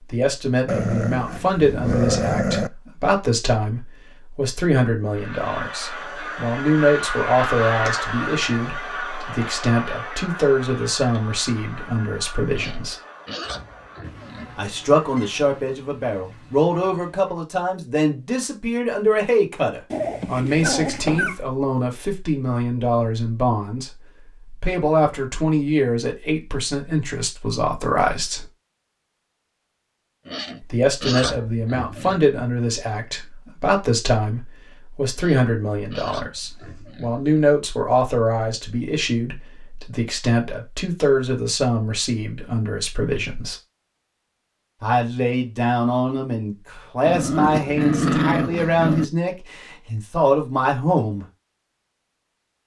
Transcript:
The estimate of the amount funded under this act about this time was $300 million, while new notes were authorized to be issued to the extent of 2/3 of the sum received under its provisions. I struck on the sharp edge of a barrel, rolled over a couple of times, then disappeared under a hay cutter. On May 16th, a loan of $50 million in bonds, payable after 20 years at 8% interest, was authorized. The estimate of the amount funded under this act about this time was $300 million, while new notes were authorized to be issued to the extent of 2/3 of the sum received under its provisions. I laid down on him and clasped my hands tightly around his neck and thought of my home.